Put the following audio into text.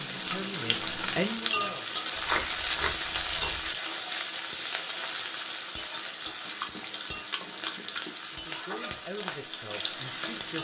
permanent anywhere else. If it goes out of itself and seeks this